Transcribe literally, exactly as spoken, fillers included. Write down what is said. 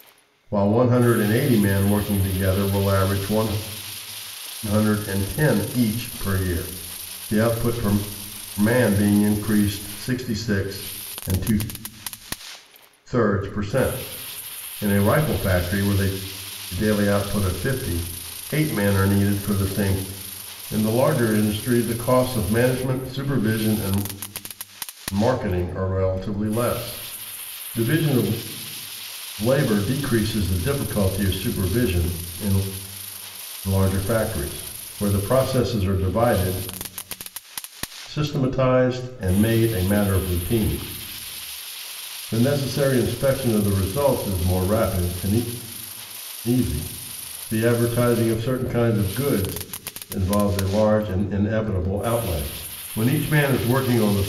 while one hundred eighty men working together will average one hundred ten each per year. The output per man being increased sixty-six and two-thirds percent. In a rifle factory with a daily output of fifty, eight men are needed for the same. In the larger industry, the costs of management, supervision, and marketing are relatively less. Division of labor decreases the difficulty of supervision in larger factories, where the processes are divided, systematized, and made a matter of routine. The necessary inspection of the results is more rapid and e easy. The advertising of certain kinds of goods involves a large and inevitable outlay. When each man is working on the